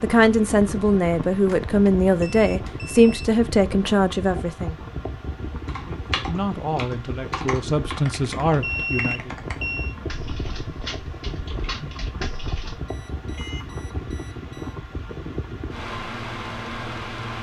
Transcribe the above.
The kind and sensible neighbour who had come in the other day seemed to have taken charge of everything. Not all intellectual substances are united.